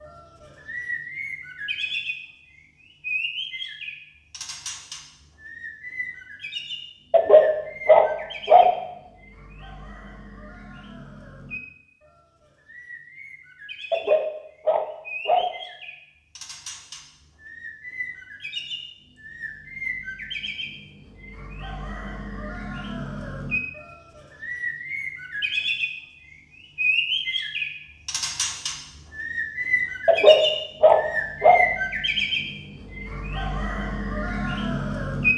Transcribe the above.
(no speech)